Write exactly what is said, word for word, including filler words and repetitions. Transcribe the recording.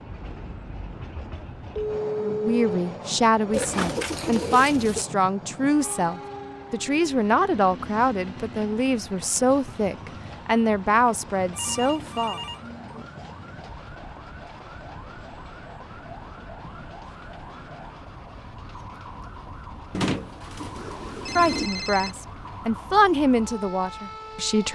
Weary, shadowy self, and find your strong, true self. The trees were not at all crowded, but their leaves were so thick, and their boughs spread so far. Frightened Brass, and flung him into the water. She